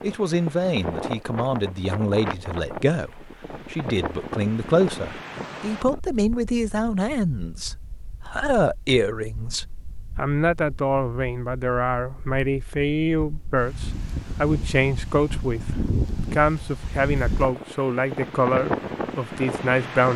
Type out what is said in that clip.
It was in vain that he commanded the young lady to let go. She did but cling the closer. He put them in with his own hands. Her earrings. I'm not at all vain, but there are mighty few birds I would change coats with. It comes of having a cloak so like the color of this nice brown